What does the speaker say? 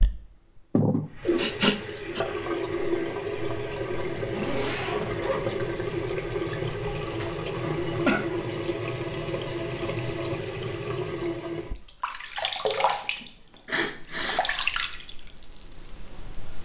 (no speech)